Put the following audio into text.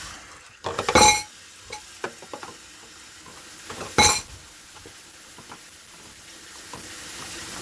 (no speech)